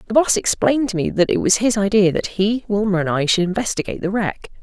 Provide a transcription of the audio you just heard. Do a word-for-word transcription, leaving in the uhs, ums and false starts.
The boss explained to me that it was his idea that he, Wilmer and I should investigate the wreck.